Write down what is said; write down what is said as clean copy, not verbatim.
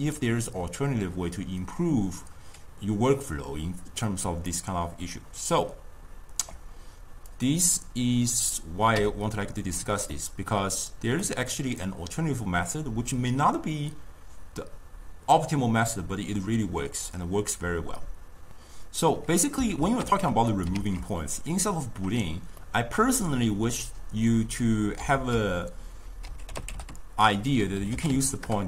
if there's alternative way to improve your workflow in terms of this kind of issue. So this is why I want to discuss this, because there is actually an alternative method which may not be the optimal method, but it really works, and it works very well. So basically, when you're talking about removing points inside of Boolean, I personally wish you to have a idea that you can use the point